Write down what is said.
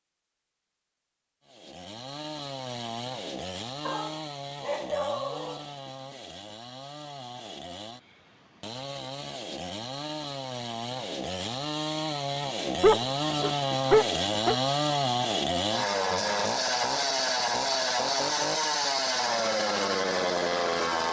(no speech)